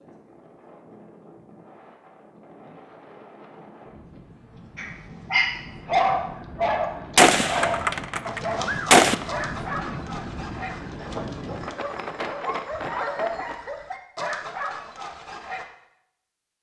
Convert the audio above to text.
(no speech)